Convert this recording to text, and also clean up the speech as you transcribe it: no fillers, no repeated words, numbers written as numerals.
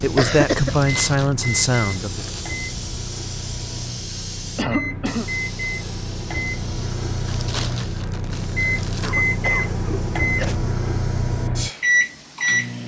It was that combined silence and sound of the...